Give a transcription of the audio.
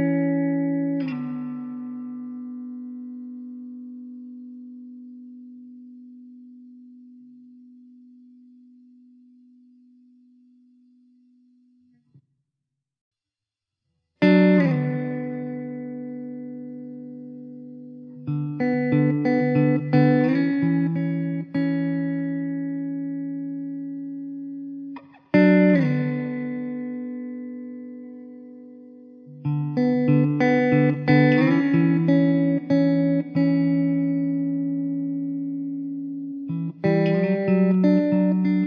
(no speech)